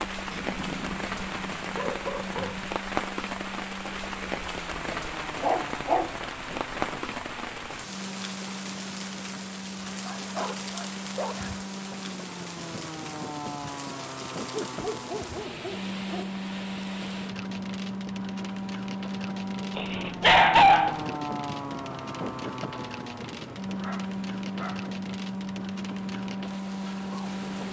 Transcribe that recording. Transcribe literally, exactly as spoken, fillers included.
(no speech)